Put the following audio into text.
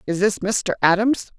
Is this Mr. Adams?